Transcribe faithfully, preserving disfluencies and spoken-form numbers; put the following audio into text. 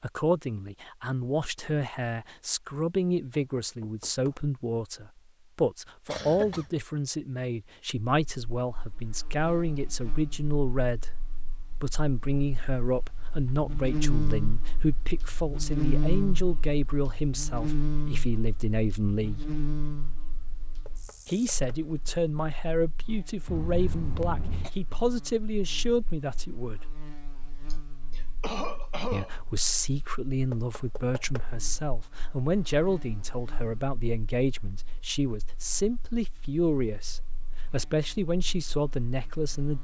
accordingly and washed her hair, scrubbing it vigorously with soap and water. But for all the difference it made, she might as well have been scouring its original red. But I'm bringing her up, and not Rachel Lynn, who'd pick faults in the angel Gabriel himself if he lived in Avonlea. He said it would turn my hair a beautiful raven black. He positively assured me that it would. Was secretly in love with Bertram herself, and when Geraldine told her about the engagement, she was simply furious, especially when she saw the necklace and the